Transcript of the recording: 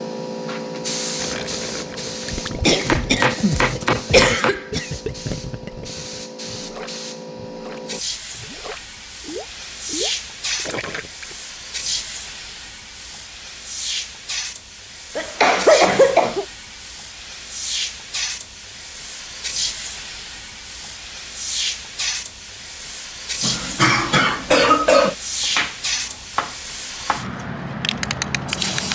(no speech)